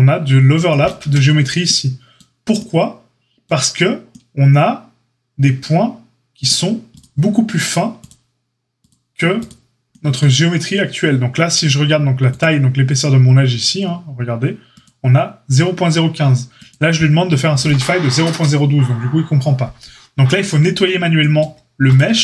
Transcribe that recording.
On a de l'overlap de géométrie ici. Pourquoi? Parce que on a des points qui sont beaucoup plus fins que notre géométrie actuelle. Donc là, si je regarde donc la taille, donc l'épaisseur de mon edge ici, hein, regardez, on a 0.015. Là, je lui demande de faire un solidify de 0.012, donc du coup, il ne comprend pas. Donc là, il faut nettoyer manuellement le mesh